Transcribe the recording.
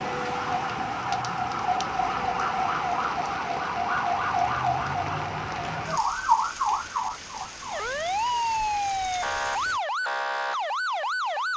(no speech)